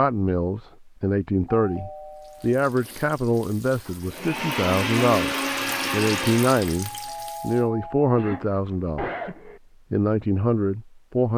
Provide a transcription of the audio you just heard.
cotton mills in 1830, the average capital invested was $50,000. In 1890, nearly $400,000. In 1900,